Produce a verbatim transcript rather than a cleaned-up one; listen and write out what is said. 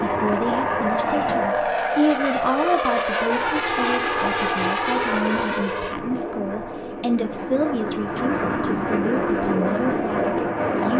before they had finished their talk, he had heard all about the vocal cues that the girls had learned at Miss Patton's school, and of Sylvia's refusal to salute the palmetto flag.